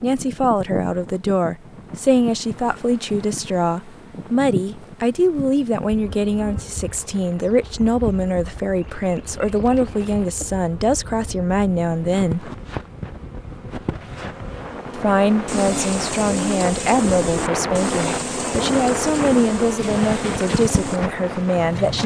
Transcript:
Nancy followed her out of the door, saying as she thoughtfully chewed a straw, "Muddy, I do believe that when you're getting on to 16, the rich nobleman or the fairy prince or the wonderful youngest son does cross your mind now and then." Fine, handsome, strong hand, admirable for spanking, but she had so many invisible methods of discipline at her command that she